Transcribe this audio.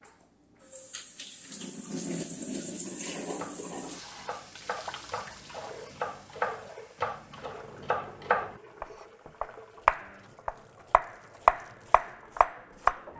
(no speech)